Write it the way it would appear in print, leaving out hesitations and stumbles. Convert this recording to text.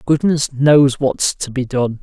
Goodness knows what's to be done.